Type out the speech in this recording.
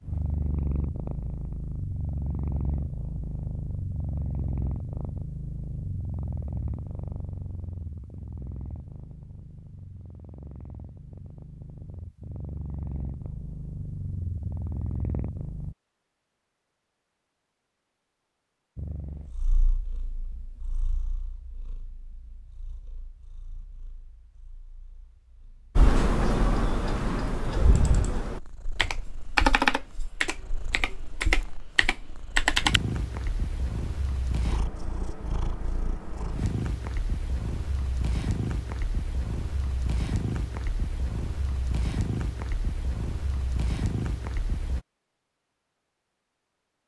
(no speech)